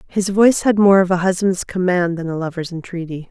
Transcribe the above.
His voice had more of a husband's command than a lover's entreaty.